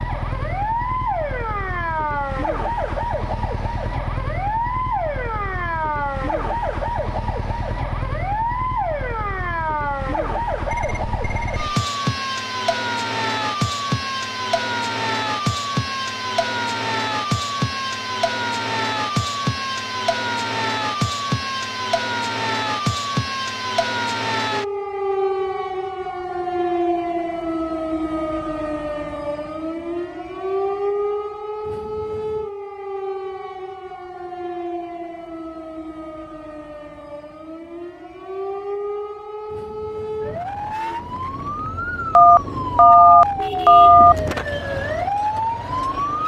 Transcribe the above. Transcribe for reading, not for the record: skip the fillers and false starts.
(no speech)